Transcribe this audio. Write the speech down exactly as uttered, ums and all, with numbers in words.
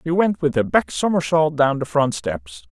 He went with a back somersault down the front steps.